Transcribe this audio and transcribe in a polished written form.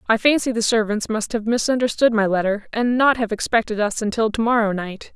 I fancy the servants must have misunderstood my letter and not have expected us until tomorrow night.